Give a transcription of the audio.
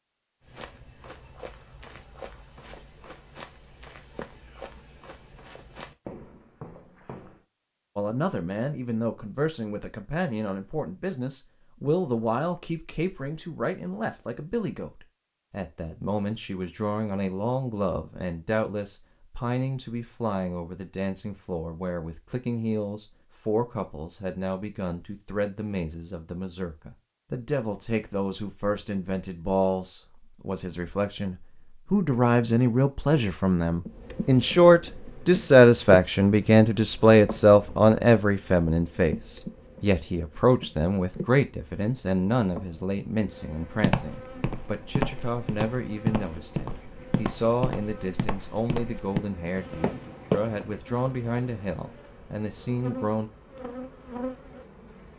While another man, even though conversing with a companion on important business, will the while keep capering to right and left like a billy goat. At that moment she was drawing on a long glove, and doubtless pining to be flying over the dancing floor where, with clicking heels, 4 couples had now begun to thread the mazes of the mazurka. "The devil take those who first invented balls," was his reflection. "Who derives any real pleasure from them?" In short, dissatisfaction began to display itself on every feminine face. Yet he approached them with great diffidence, and none of his late mincing and prancing. But Chichikov never even noticed him. He saw in the distance only the golden-haired youth. Indra had withdrawn behind a hill, and the scene grown